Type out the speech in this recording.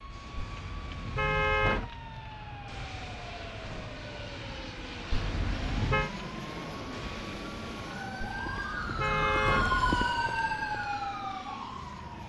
(no speech)